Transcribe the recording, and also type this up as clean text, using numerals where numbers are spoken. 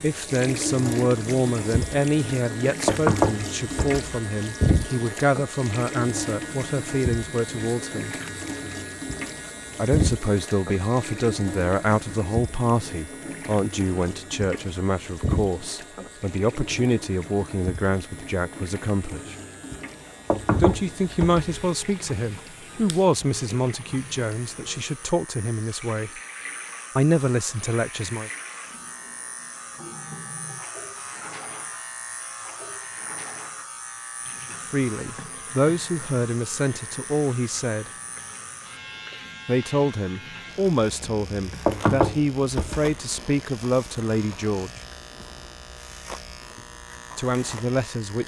If then some word warmer than any he had yet spoken should fall from him, he would gather from her answer what her feelings were towards him. "I don't suppose there'll be half a dozen there out of the whole party. Aunt Ju went to church as a matter of course, when the opportunity of walking the grounds with Jack was accomplished." "Don't you think you might as well speak to him? Who was Mrs. Montacute Jones that she should talk to him in this way? I never listen to lectures, Mike." Freely, those who heard him assented to all he said. They told him, almost told him, that he was afraid to speak of love to Lady George, to answer the letters which